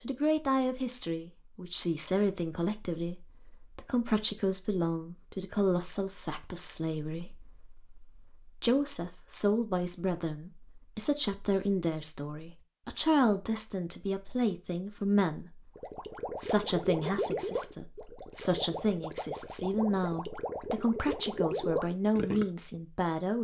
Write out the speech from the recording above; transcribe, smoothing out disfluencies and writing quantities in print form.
To the great eye of history, which sees everything collectively, the Comprachicos belong to the colossal fact of slavery. Joseph, sold by his brethren, is a chapter in their story. A child destined to be a plaything for men. Such a thing has existed. Such a thing exists even now. The Comprachicos were by no means in bad odor.